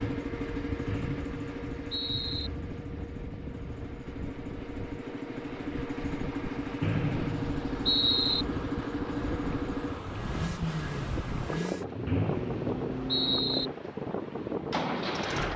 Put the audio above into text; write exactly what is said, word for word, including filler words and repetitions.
Mhm.